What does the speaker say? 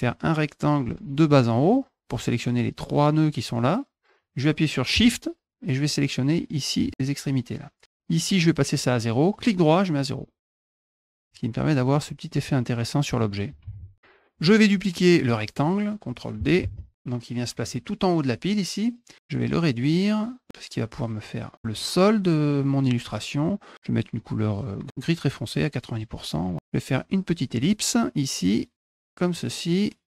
faire un rectangle de bas en haut pour sélectionner les 3 nœuds qui sont là. Je vais appuyer sur Shift et je vais sélectionner ici les extrémités là. Ici, je vais passer ça à 0. Clic droit, je mets à 0. Ce qui me permet d'avoir ce petit effet intéressant sur l'objet. Je vais dupliquer le rectangle, CTRL D. Donc il vient se placer tout en haut de la pile ici. Je vais le réduire, ce qui va pouvoir me faire le sol de mon illustration. Je vais mettre une couleur gris très foncé à 90%. Je vais faire une petite ellipse ici, comme ceci.